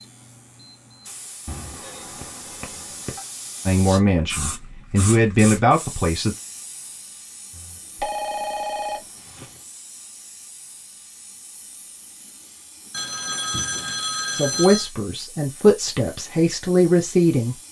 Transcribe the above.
Langmore Mansion, and who had been about the place at of whispers and footsteps hastily receding.